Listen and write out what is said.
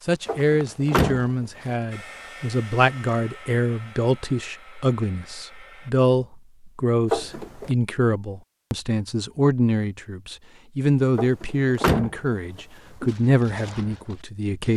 Such air as these Germans had was a blackguard air of doltish ugliness, dull, gross, incurable. Circumstances, ordinary troops, even though their peers in courage, could never have been equal to the occasion.